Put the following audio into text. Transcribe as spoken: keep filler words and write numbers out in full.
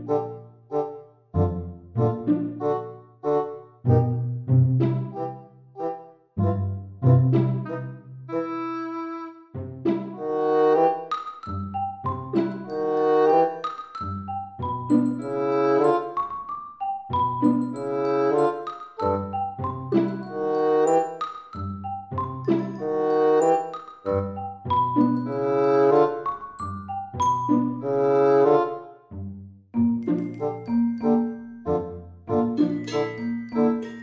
(no speech)